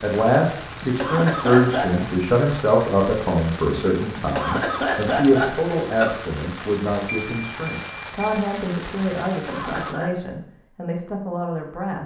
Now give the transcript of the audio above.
At last, his friends urged him to shut himself up at home for a certain time and see if total abstinence would not give him strength. God had them destroy others in assassination, and they stuck a lot of their brass